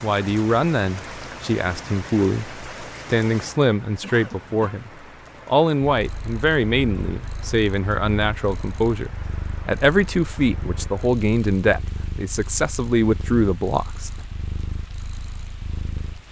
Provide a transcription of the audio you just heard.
"Why do you run then?" she asked him coolly, standing slim and straight before him, all in white and very maidenly, save in her unnatural composure. At every 2 feet which the hole gained in depth, they successively withdrew the blocks.